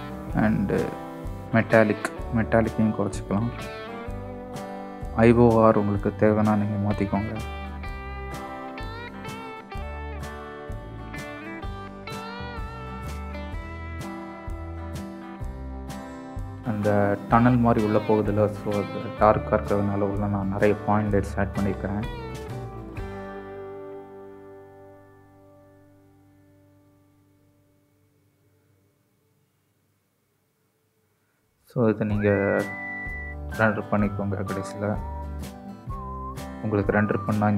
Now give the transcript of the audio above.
And மெட்டாலிக்கையும் குறைச்சிக்கலாம். IOR உங்களுக்கு தேவைன்னா நீங்கள் மாற்றிக்கோங்க. அந்த டனல் மாதிரி உள்ளே போகுதில்ல, ஸோ அது டார்க்காக இருக்கிறதுனால உள்ள நான் நிறைய பாயிண்ட் லைட்ஸ் ஆட் பண்ணியிருக்கிறேன். ஸோ இதை நீங்கள் ரெண்டர் பண்ணிக்கோங்க. கடைசியில் உங்களுக்கு ரெண்டர் பண்ணால்